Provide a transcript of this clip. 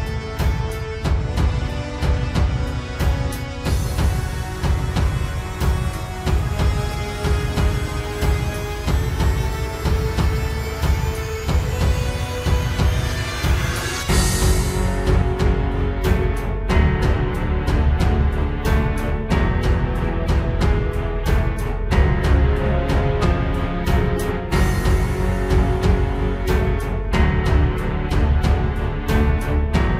(no speech)